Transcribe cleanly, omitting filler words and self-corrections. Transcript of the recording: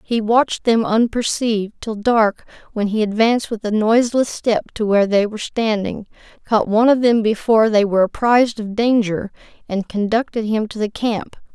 He watched them unperceived till dark, when he advanced with a noiseless step to where they were standing, caught one of them before they were apprised of danger, and conducted him to the camp,